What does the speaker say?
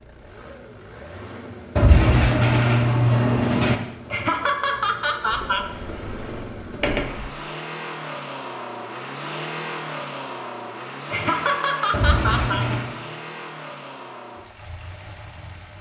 (no speech)